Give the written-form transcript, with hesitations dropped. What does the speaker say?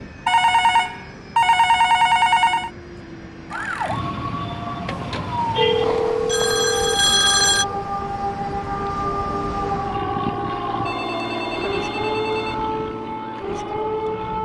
(no speech)